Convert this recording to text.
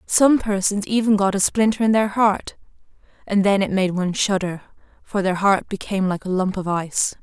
Some persons even got a splinter in their heart, and then it made one shudder, for their heart became like a lump of ice.